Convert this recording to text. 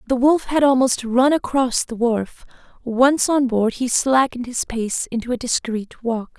The wolf had almost run across the wharf. Once on board, he slackened his pace into a discreet walk.